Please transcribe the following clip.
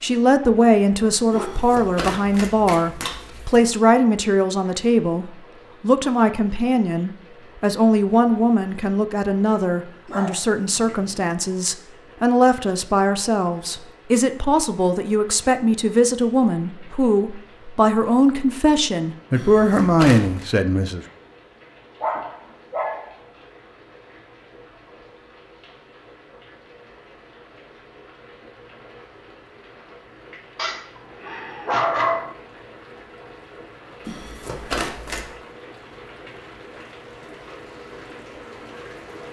She led the way into a sort of parlor behind the bar, placed writing materials on the table, looked at my companion, as only one woman can look at another under certain circumstances, and left us by ourselves. Is it possible that you expect me to visit a woman who, by her own confession— But poor Hermione, said Mrs.